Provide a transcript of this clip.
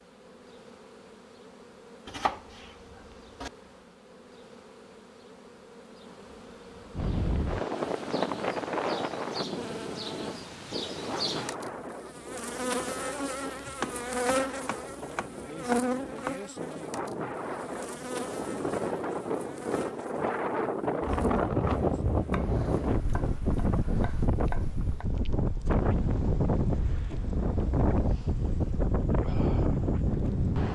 (no speech)